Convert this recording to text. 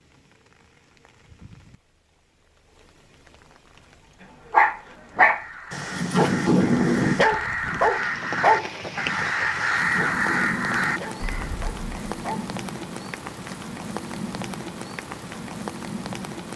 (no speech)